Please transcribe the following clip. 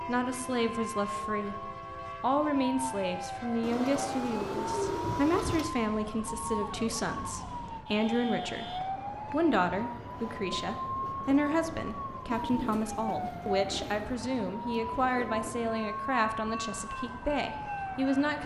Not a slave was left free. All remained slaves, from the youngest to the oldest. My master's family consisted of 2 sons, Andrew and Richard, 1 daughter, Lucretia, and her husband, Captain Thomas Auld, which, I presume, he acquired by sailing a craft on the Chesapeake Bay. He was not